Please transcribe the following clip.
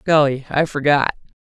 Golly, I forgot.